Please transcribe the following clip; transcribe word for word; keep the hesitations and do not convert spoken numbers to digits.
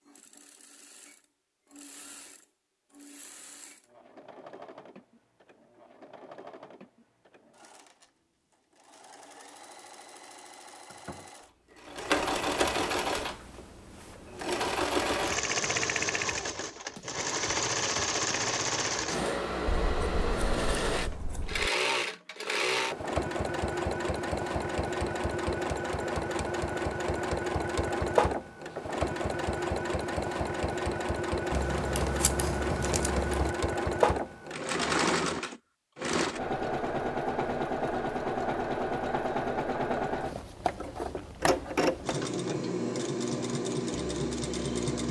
(no speech)